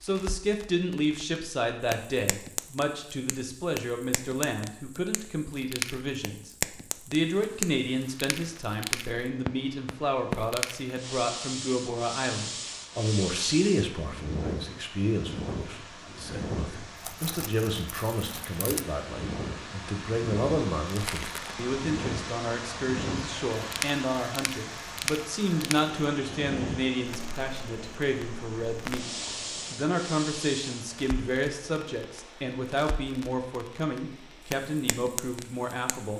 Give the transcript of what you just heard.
So the skiff didn't leave shipside that day, much to the displeasure of Mr. Land, who couldn't complete his provisions. The adroit Canadian spent his time preparing the meat and flour products he had brought from Gueboroa Island. On the more serious part of the man's experience, of course, he said nothing. Mr. Jameson promised to come out that night and to bring another man with him. With interest on our excursions ashore and on our hunting, but seemed not to understand the Canadian's passionate craving for red meat. Then our conversation skimmed various subjects, and without being more forthcoming, Captain Nemo proved more affable.